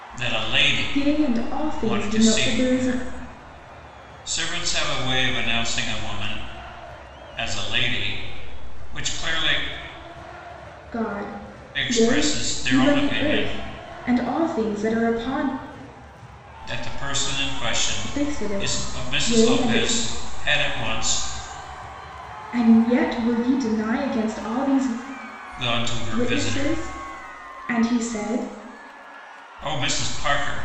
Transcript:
that a lady wanted to see her. Servants have a way of announcing a woman as a lady, which clearly expresses their own opinion, and all things that are upon that the person in question is what Mrs. Lopez had at once. And yet will ye deny against all these gone to her witnesses? Visitor. And he said, "Oh, Mrs. Parker,